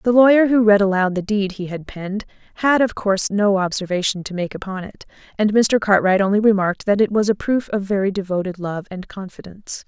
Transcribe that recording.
The lawyer who read aloud the deed he had penned had, of course, no observation to make upon it, and Mr. Cartwright only remarked that it was a proof of very devoted love and confidence.